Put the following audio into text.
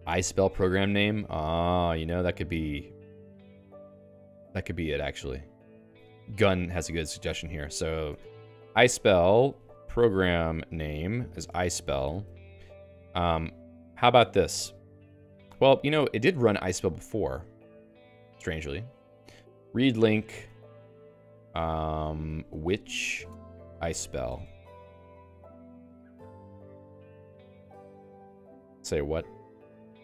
I spell program name. You know, that could be it actually. Gun has a good suggestion here. So I spell program name as I spell. How about this? Well, you know, it did run iSpell before, strangely. Read link, which iSpell. Say what?